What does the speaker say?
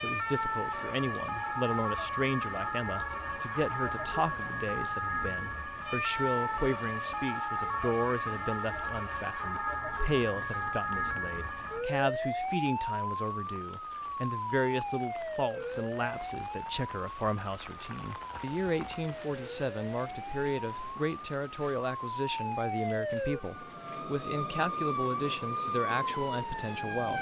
It was difficult for anyone, let alone a stranger like Emma, to get her to talk of the days that had been. Her shrill, quavering speech was of doors that had been left unfastened, pails that had got mislaid, calves whose feeding time was overdue, and the various little faults and lapses that checker a farmhouse routine. The year 1847 marked a period of great territorial acquisition by the American people, with incalculable additions to their actual and potential wealth.